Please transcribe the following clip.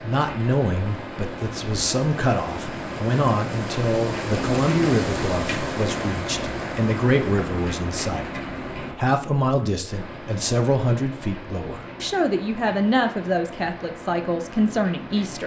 not knowing, but this was some cutoff, went on until the Columbia River bluff was reached and the Great River was in sight, half a mile distant and several hundred feet lower. Show that you have enough of those Catholic cycles concerning Easter.